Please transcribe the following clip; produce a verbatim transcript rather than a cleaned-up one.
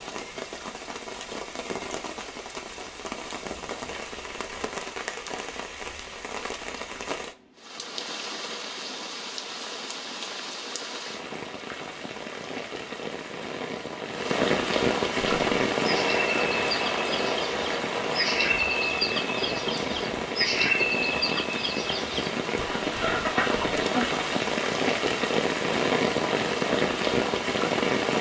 (no speech)